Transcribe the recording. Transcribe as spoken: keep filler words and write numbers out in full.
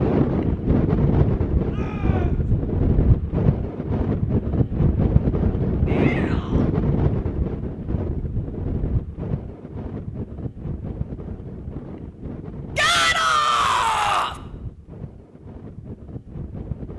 (no speech)